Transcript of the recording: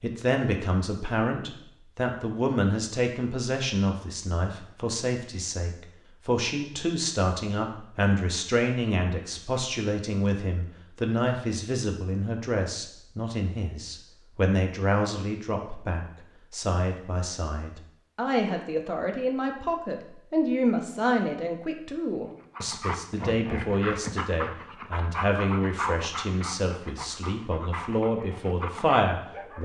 It then becomes apparent that the woman has taken possession of this knife for safety's sake, for she too starting up and restraining and expostulating with him, the knife is visible in her dress, not in his, when they drowsily drop back, side by side. I have the authority in my pocket, and you must sign it, and quick too, whispers the day before yesterday, and having refreshed himself with sleep on the floor before the fire,